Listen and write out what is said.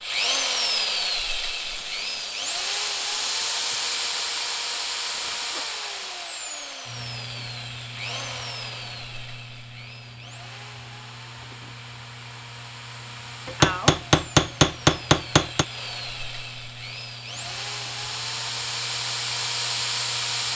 Ow.